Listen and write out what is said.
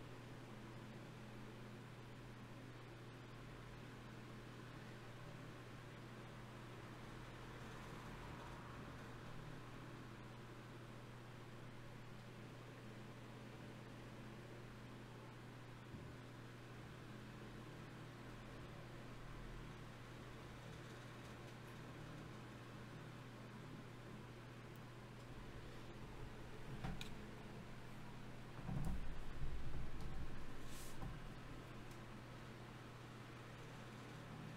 (no speech)